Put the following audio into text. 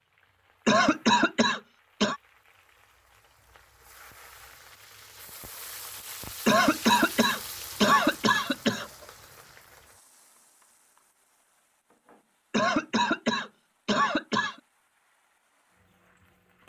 (no speech)